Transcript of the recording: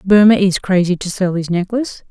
Burma is crazy to sell his necklace.